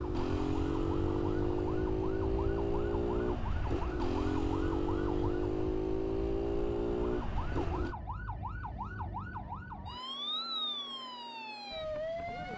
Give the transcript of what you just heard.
(no speech)